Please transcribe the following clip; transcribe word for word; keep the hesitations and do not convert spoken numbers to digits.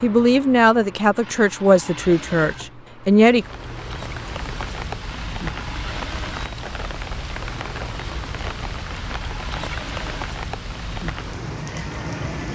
He believed now that the Catholic Church was the true church, and yet he